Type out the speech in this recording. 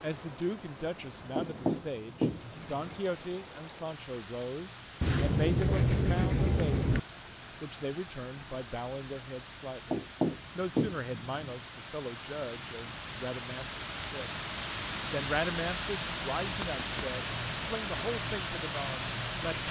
As the Duke and Duchess mounted the stage, Don Quixote and Sancho rose and made them a profound obeisance, which they returned by bowing their heads slightly. No sooner had Minos, the fellow judge of Rhadamanthus VI, than Rhadamanthus, rising up, said, "Fling the whole thing to the dogs. Let